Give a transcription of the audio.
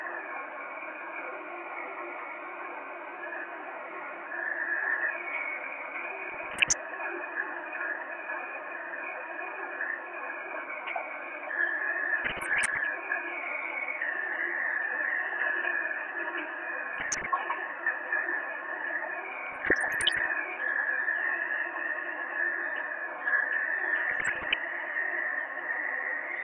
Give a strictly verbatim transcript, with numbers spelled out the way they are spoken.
(no speech)